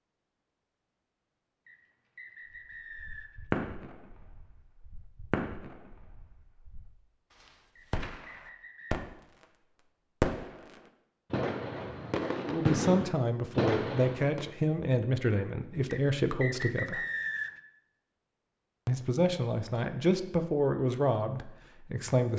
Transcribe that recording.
It will be some time before they catch him and Mr. Damon, if the airship holds together. His possession last night, just before it was robbed, exclaimed the